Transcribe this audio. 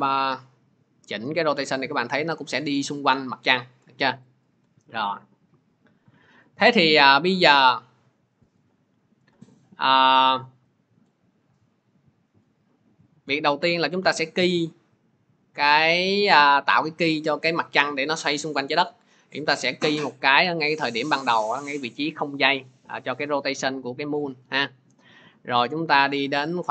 chỉnh cái rotation thì các bạn thấy nó cũng sẽ đi xung quanh mặt trăng, được chưa? Rồi. Thế thì bây giờ việc đầu tiên là chúng ta sẽ key tạo cái key cho cái mặt trăng để nó xoay xung quanh trái đất. Thì chúng ta sẽ key một cái ở ngay thời điểm ban đầu, ở ngay vị trí 0 giây cho cái rotation của cái moon ha. Rồi chúng ta đi đến